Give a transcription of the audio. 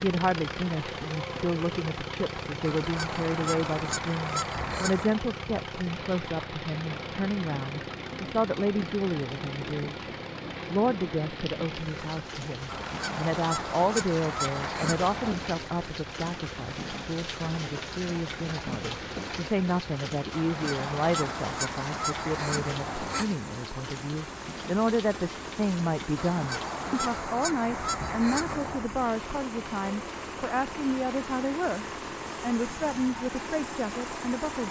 He had hardly finished, and was still looking at the chips as they were being carried away by the stream, when a gentle step came close up to him, and turning round, he saw that Lady Julia was on the bridge. Lord De Guest had opened his house to him, and had asked all the Dales there, and had offered himself up as a sacrifice at the full shrine of his serious dinner party, to say nothing of that easier and lighter sacrifice which he had made in a pecuniary point of view, in order that this thing might be done. He talked all night, and manacled to the bars part of the time for asking the others how they were, and was threatened with a straitjacket and a buckle